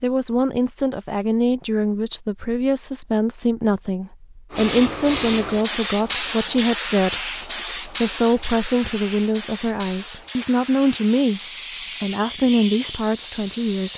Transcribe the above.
There was one instant of agony during which the previous suspense seemed nothing, an instant when the girl forgot what she had said, her soul pressing to the windows of her eyes. "He's not known to me, and I've been in these parts 20 years.